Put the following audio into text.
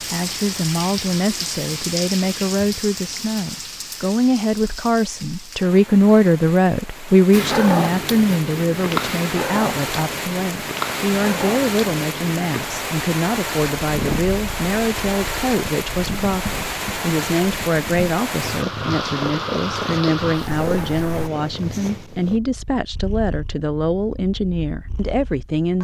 Axes and mauls were necessary today to make a road through the snow. Going ahead with Carson to reconnoiter the road, we reached in the afternoon the river which made the outlet up the lake. We earned very little making maps, and could not afford to buy the real, narrow-tailed coat which was proper. It was named for a great officer, answered Nicholas, remembering our General Washington, and he dispatched a letter to the Lowell engineer, and everything in